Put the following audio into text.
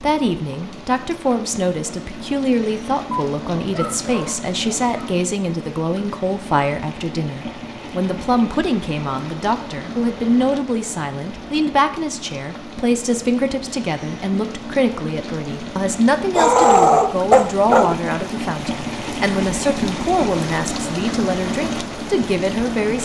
That evening, Dr. Forbes noticed a peculiarly thoughtful look on Edith's face as she sat gazing into the glowing coal fire after dinner. When the plum pudding came on, the doctor, who had been notably silent, leaned back in his chair, placed his fingertips together, and looked critically at Bertie. "It has nothing else to do but go and draw water out of the fountain, and when a certain poor woman asks thee to let her drink, to give it her very